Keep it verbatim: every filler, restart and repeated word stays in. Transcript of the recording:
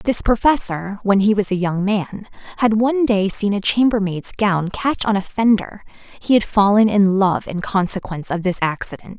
This professor, when he was a young man, had one day seen a chambermaid's gown catch on a fender. He had fallen in love in consequence of this accident.